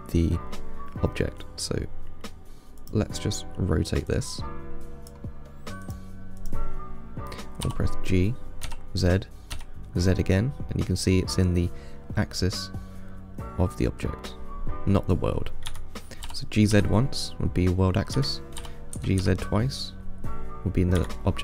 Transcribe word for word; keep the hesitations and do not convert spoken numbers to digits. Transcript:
the object. So let's just rotate this. I'll press G, Z, Z again, and you can see it's in the axis of the object, not the world. So G Z once would be world axis, G Z twice would be in the object